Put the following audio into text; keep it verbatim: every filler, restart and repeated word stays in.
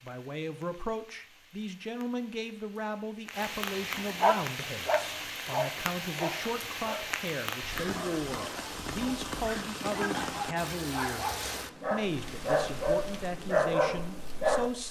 By way of reproach, these gentlemen gave the rabble the appellation of Roundheads, on account of the short-cropped hair which they wore. These called the others Cavaliers. Amazed at this important accusation, so